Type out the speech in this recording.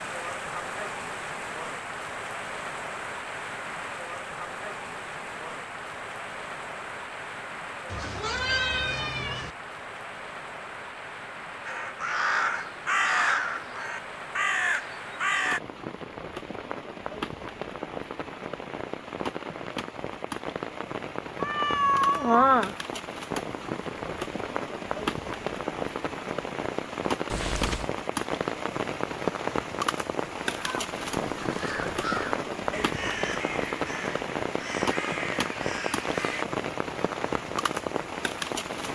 (no speech)